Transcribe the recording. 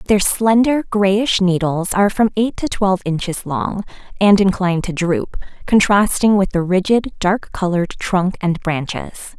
Their slender, grayish needles are from 8 to 12 inches long and inclined to droop, contrasting with the rigid, dark-colored trunk and branches.